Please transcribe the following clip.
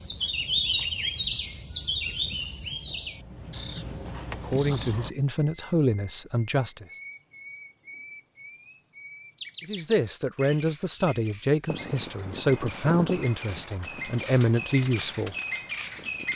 according to his infinite holiness and justice. It is this that renders the study of Jacob's history so profoundly interesting and eminently useful.